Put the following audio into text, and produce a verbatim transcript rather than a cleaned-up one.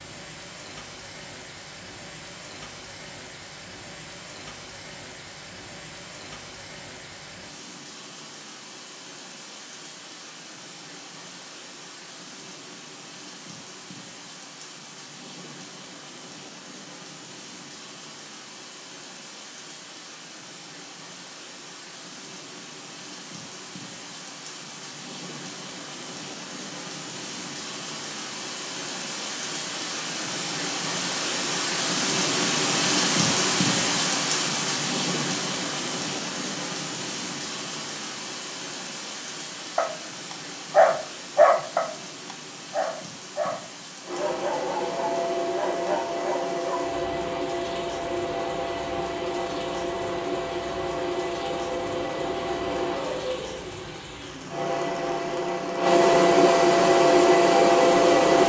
(no speech)